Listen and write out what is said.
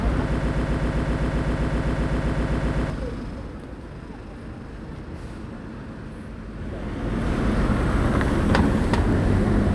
(no speech)